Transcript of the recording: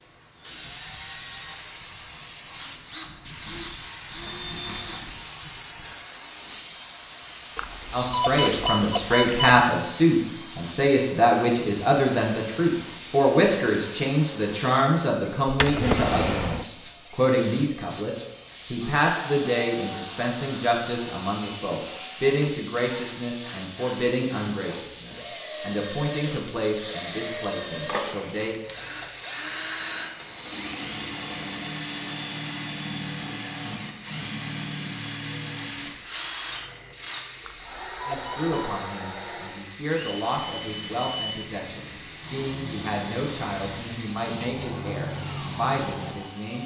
Thou strayest from the straight path of sooth, and sayest that which is other than the truth. For whiskers change the charms of the comely into otherness. Quoting these couplets, he passed the day in dispensing justice among his folk, bidding to graciousness and forbidding ungraciousness, and appointing to place and displacing till day. Grew upon him, and he feared the loss of his wealth and possessions, seeing he had no child whom he might make his heir, abiding at his name